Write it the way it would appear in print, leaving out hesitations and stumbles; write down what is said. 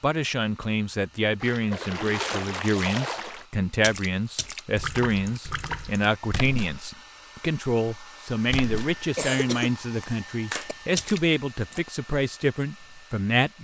Badischon claims that the Iberians embraced the Ligurians, Cantabrians, Asturians, and Aquitanians. Control so many of the richest iron mines of the country as to be able to fix a price different from that